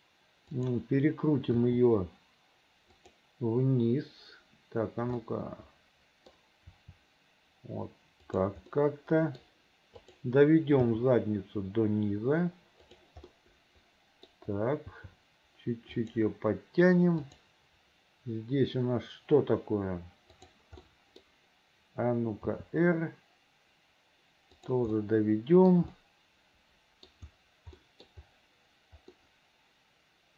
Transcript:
Перекрутим ее вниз. Так, а ну-ка. Вот так как-то. Доведем задницу до низа. Так. Чуть-чуть ее подтянем. Здесь у нас что такое? А ну-ка, R. Тоже доведем.